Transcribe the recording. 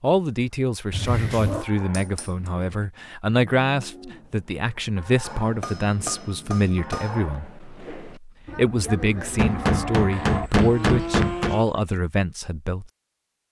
All the details were shouted out through the megaphone, however, and I grasped that the action of this part of the dance was familiar to everyone. It was the big scene of the story toward which all other events had built.